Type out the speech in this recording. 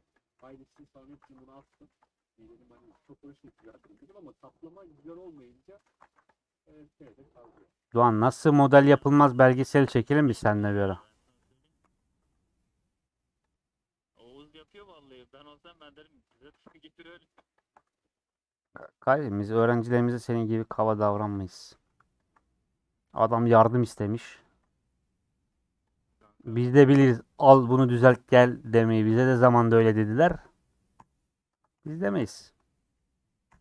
faydasını sağlamak için bunu attım. Dedim hani çok uğraşıp dedim ama saplama güzel olmayınca şeyde kalıyor. Doğan nasıl model yapılmaz belgesel çekelim mi seninle bir ara? Oğuz yapıyor vallahi. Ben olsam ben derim size getir öyle. Kardeşim biz öğrencilerimize senin gibi kaba davranmayız. Adam yardım istemiş. Biz de biliriz. Al bunu düzelt gel demeyi. Bize de zamanda öyle dediler. Biz demeyiz.